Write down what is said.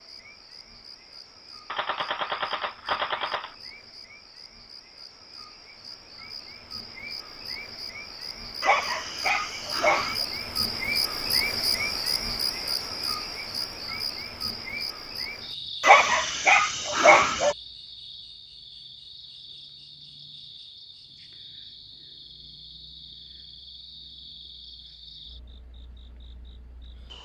(no speech)